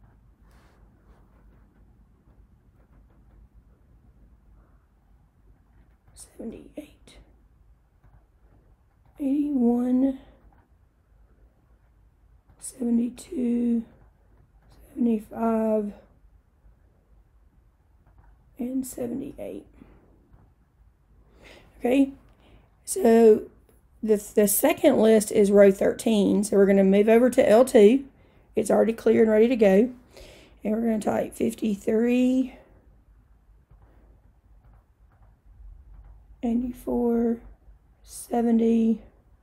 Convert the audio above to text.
$78, $81, $72, $75, and $78. Okay, so the second list is row 13. So we're going to move over to L2. It's already clear and ready to go. And we're going to type 53, 84, 70,